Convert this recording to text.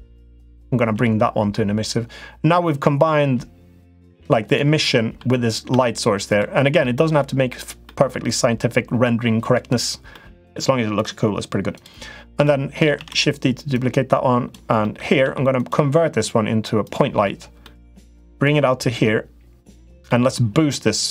I'm going to bring that one to an emissive. Now we've combined like the emission with this light source there. And again, it doesn't have to make perfectly scientific rendering correctness. As long as it looks cool, it's pretty good. And then here, Shift D to duplicate that one. And here, I'm going to convert this one into a point light. Bring it out to here. And let's boost this